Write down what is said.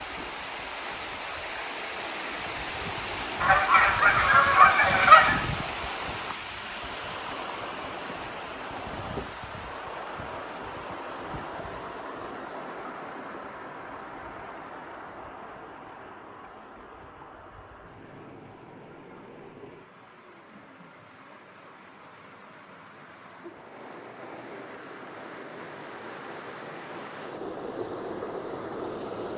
(no speech)